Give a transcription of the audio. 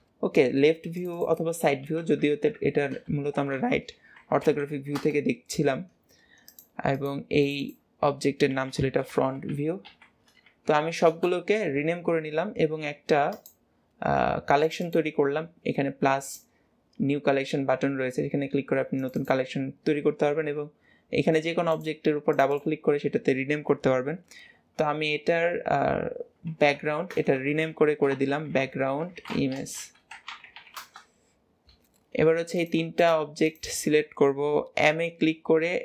ওকে, left view অথবা side view, যদিও এটার মূলত আমরা রাইট অর্থোগ্রাফিক ভিউ থেকে দেখছিলাম, এবং এই অবজেক্টের নাম ছিল এটা ফ্রন্ট ভিউ। তো আমি সবগুলোকে রিনেম করে নিলাম এবং একটা কালেকশন তৈরি করলাম। এখানে প্লাস নিউ কালেকশন বাটন রয়েছে, এখানে ক্লিক করে আপনি নতুন কালেকশন তৈরি করতে পারবেন এবং এখানে যে কোনো অবজেক্টের উপর ডাবল ক্লিক করে সেটাতে রিনেম করতে পারবেন। তো আমি এটার ব্যাকগ্রাউন্ড এটা রিনেম করে দিলাম ব্যাকগ্রাউন্ড ইমেজ। এবার হচ্ছে এই তিনটা অবজেক্ট সিলেক্ট করব, এম এ ক্লিক করে